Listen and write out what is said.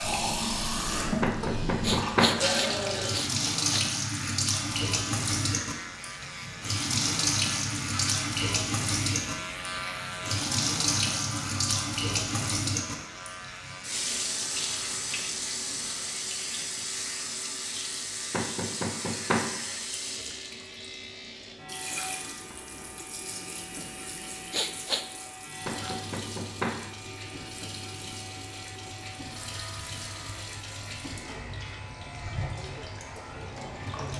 (no speech)